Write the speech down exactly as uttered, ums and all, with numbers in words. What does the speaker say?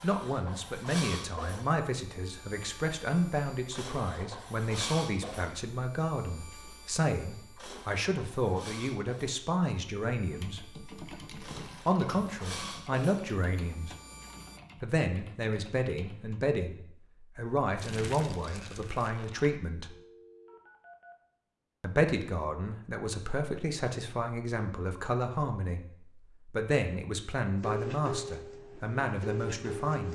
Not once, but many a time, my visitors have expressed unbounded surprise when they saw these plants in my garden, saying, "I should have thought that you would have despised geraniums." On the contrary, I love geraniums. But then there is bedding and bedding, a right and a wrong way of applying the treatment. A bedded garden that was a perfectly satisfying example of colour harmony, but then it was planned by the master, a man of the most refined